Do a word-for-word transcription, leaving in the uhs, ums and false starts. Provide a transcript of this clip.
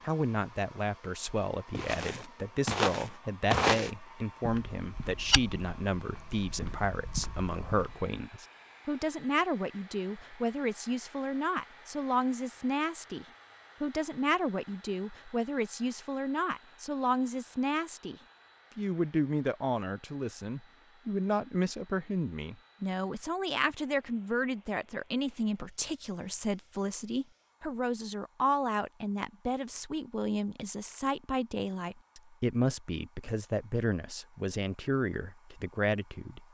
How would not that laughter swell if he added that this girl had that day informed him that she did not number thieves and pirates among her acquaintance. Who doesn't matter what you do, whether it's useful or not, so long as it's nasty. Who doesn't matter what you do, whether it's useful or not, so long as it's nasty. If you would do me the honor to listen, you would not misapprehend me. No, it's only after they're converted that they're anything in particular, said Felicity. Her roses are all out, and that bed of Sweet William is a sight by daylight. It must be because that bitterness was anterior to the gratitude